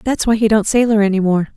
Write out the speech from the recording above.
That's why he don't sail her anymore.